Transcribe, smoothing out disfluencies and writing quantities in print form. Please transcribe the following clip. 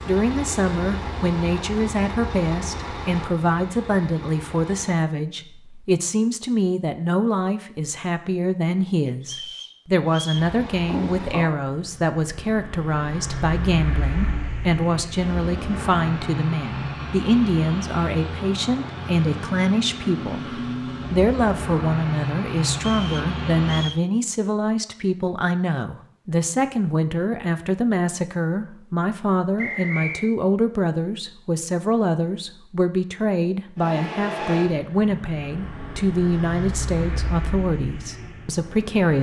During the summer, when nature is at her best and provides abundantly for the savage, it seems to me that no life is happier than his. There was another game with arrows that was characterized by gambling and was generally confined to the men. The Indians are a patient and a clannish people. Their love for one another is stronger than that of any civilized people I know. The second winter after the massacre, my father and my 2 older brothers, with several others, were betrayed by a half-breed at Winnipeg to the United States authorities. It was a precarious